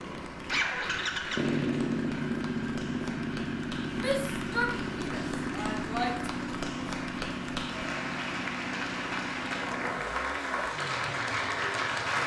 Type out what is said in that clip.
(no speech)